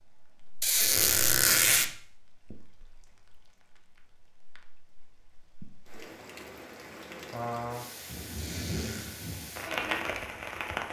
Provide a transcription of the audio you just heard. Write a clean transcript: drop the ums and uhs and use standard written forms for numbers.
(no speech)